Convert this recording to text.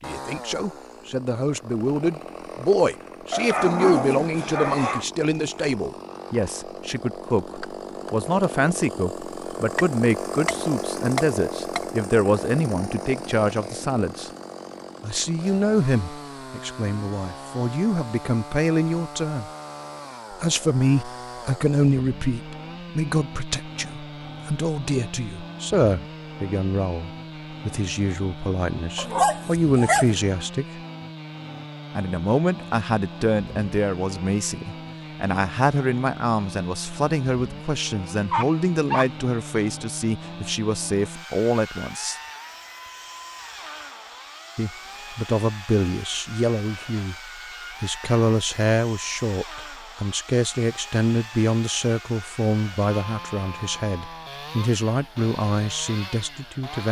"Do you think so?" said the host, bewildered. "Boy, see if the mule belonging to the monkey's still in the stable." Yes, she could cook. Was not a fancy cook, but could make good soups and desserts if there was anyone to take charge of the salads. "I see you know him," exclaimed the wife, "for you have become pale in your turn. As for me, I can only repeat, may God protect you and all dear to you." "Sir," began Raoul, with his usual politeness, "are you an ecclesiastic?" And in a moment I had it turned, and there was Maisie, and I had her in my arms and was flooding her with questions, then holding the light to her face to see if she was safe all at once. But of a bilious, yellow hue. His colourless hair was short, and scarcely extended beyond the circle formed by the hat round his head, and his light blue eyes seemed destitute of